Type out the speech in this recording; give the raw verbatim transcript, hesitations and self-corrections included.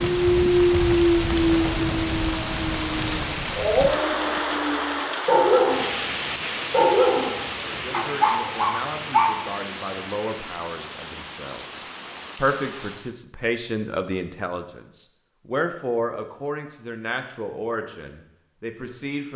By the lower powers of themselves, perfect participation of the intelligence. Wherefore, according to their natural origin, they proceed from